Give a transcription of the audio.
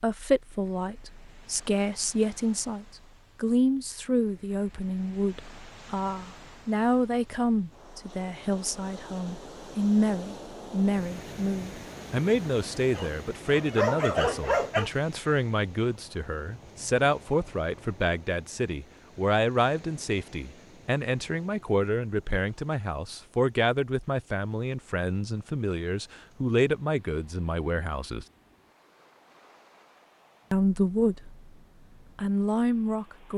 A fitful light, scarce yet in sight, gleams through the opening wood. Ah, now they come to their hillside home, in merry, merry mood. I made no stay there, but freighted another vessel, and transferring my goods to her, set out forthright for Baghdad city, where I arrived in safety, and entering my quarter and repairing to my house, foregathered with my family and friends and familiars, who laid up my goods in my warehouses. Down the wood, and lime rock